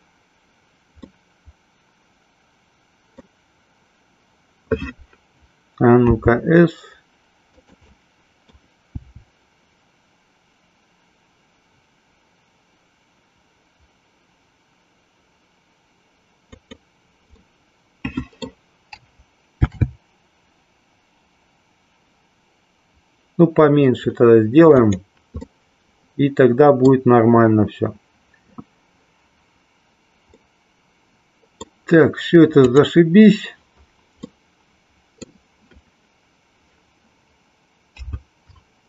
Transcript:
ну-ка, S. Ну, поменьше тогда сделаем. И тогда будет нормально все. Так, все это зашибись.